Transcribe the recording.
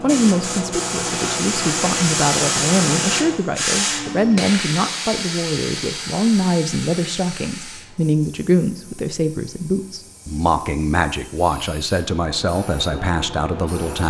One of the most conspicuous of the chiefs who fought in the Battle of Miami assured the writer that the red men could not fight the warriors with long knives and leather stockings, meaning the dragoons with their sabers and boots. Mocking magic watch, I said to myself as I passed out of the little town.